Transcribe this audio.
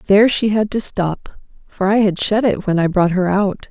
There she had to stop, for I had shut it when I brought her out.